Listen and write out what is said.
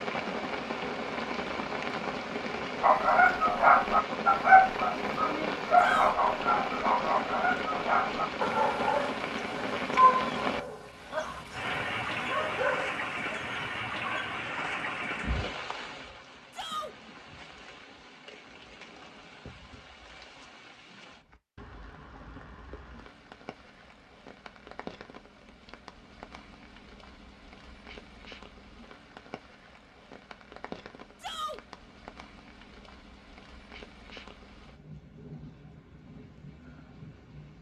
(no speech)